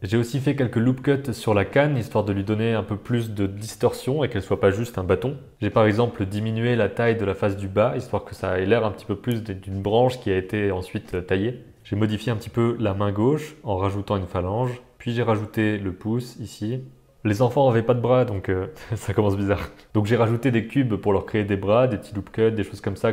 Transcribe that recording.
J'ai aussi fait quelques loop cuts sur la canne, histoire de lui donner un peu plus de distorsion et qu'elle soit pas juste un bâton. J'ai par exemple diminué la taille de la face du bas, histoire que ça ait l'air un petit peu plus d'une branche qui a été ensuite taillée. J'ai modifié un petit peu la main gauche en rajoutant une phalange, puis j'ai rajouté le pouce ici. Les enfants n'avaient pas de bras, donc ça commence bizarre. Donc j'ai rajouté des cubes pour leur créer des bras, des petits loop cuts, des choses comme ça